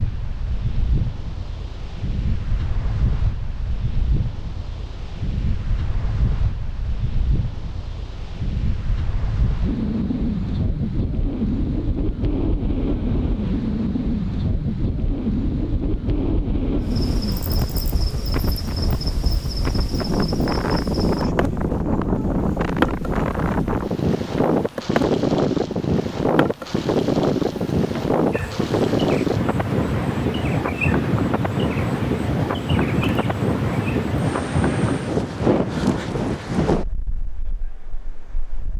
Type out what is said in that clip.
(no speech)